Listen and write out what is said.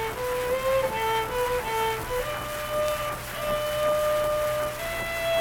(no speech)